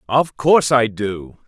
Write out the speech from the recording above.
Of course I do.